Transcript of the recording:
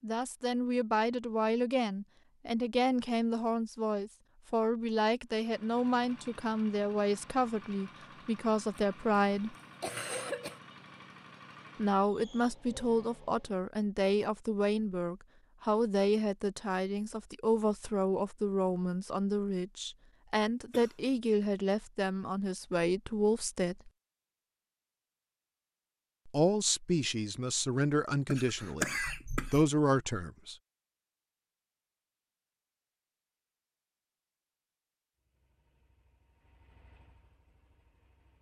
Thus then we abided a while again, and again came the horn's voice, for belike they had no mind to come their ways covertly, because of their pride. Now it must be told of Otter and they of the Wainburg, how they had the tidings of the overthrow of the Romans on the ridge, and that Egil had left them on his way to Wulfstead. All species must surrender unconditionally. Those are our terms.